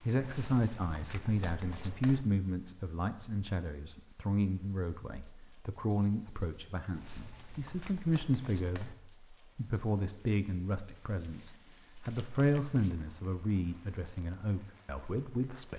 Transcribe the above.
His exercised eyes had made out in the confused movements of lights and shadows thronging the roadway, the crawling approach of a hansom. The Assistant Commissioner's figure before this big and rustic presence had the frail slenderness of a reed addressing an oak, dealt with space.